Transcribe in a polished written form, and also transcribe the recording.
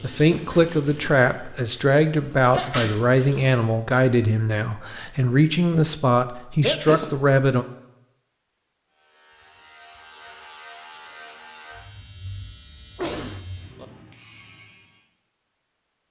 The faint click of the trap, as dragged about by the writhing animal, guided him now, and reaching the spot, he struck the rabbit on.